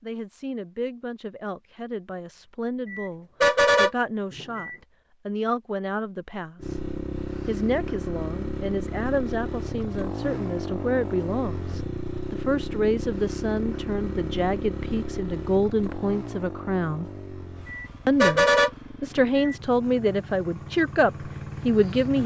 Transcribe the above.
They had seen a big bunch of elk headed by a splendid bull, but got no shot, and the elk went out of the pass. His neck is long, and his Adam's apple seems uncertain as to where it belongs. The first rays of the sun turned the jagged peaks into golden points of a crown. Thunder! Mr. Haynes told me that if I would cheer up, he would give me